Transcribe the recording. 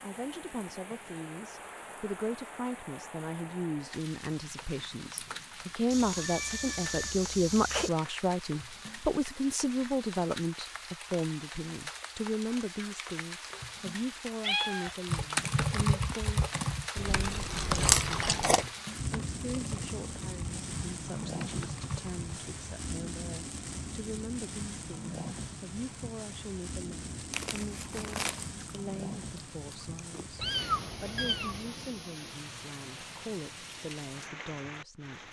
I ventured upon several themes with a greater frankness than I had used in Anticipations. I came out of that second effort guilty of much rash writing, but with a considerable development of formed opinion. To remember these things, of you four I shall meet alone, and you four alone. The experience of short paragraphs has been such that she was determined to accept no more. To remember these things, of you four I shall meet alone, and you four the lane of the four sorrows. But it is the use and wind in this land, call it the lay of the dolorous night.